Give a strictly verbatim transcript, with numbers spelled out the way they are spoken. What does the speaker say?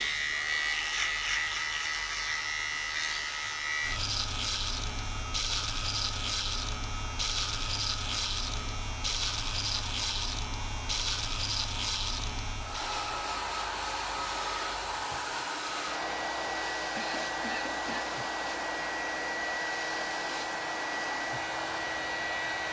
(no speech)